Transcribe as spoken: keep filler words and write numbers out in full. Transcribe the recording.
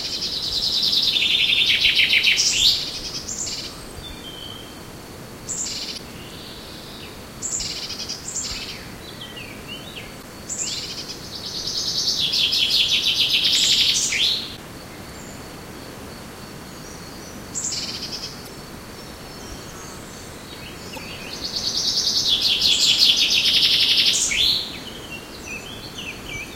(no speech)